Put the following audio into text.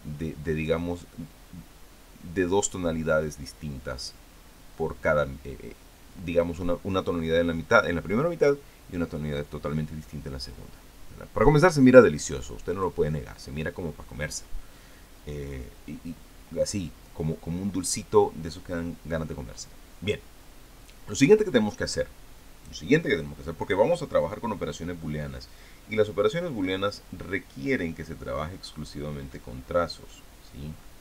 digamos, de dos tonalidades distintas por cada, digamos, una tonalidad en la primera mitad y una tonalidad totalmente distinta en la segunda, ¿verdad? Para comenzar, se mira delicioso, usted no lo puede negar, se mira como para comerse, y así, como un dulcito de esos que dan ganas de comerse. Bien, lo siguiente que tenemos que hacer, porque vamos a trabajar con operaciones booleanas, y las operaciones booleanas requieren que se trabaje exclusivamente con trazos, ¿sí?